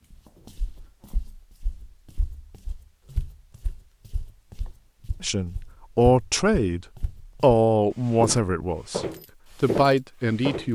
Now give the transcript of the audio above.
or trade, or whatever it was. To bite and eat